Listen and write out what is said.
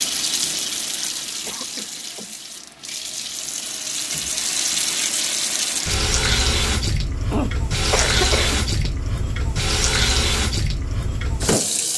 (no speech)